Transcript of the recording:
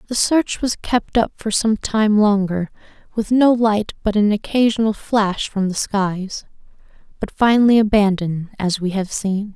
The search was kept up for some time longer, with no light but an occasional flash from the skies, but finally abandoned, as we have seen.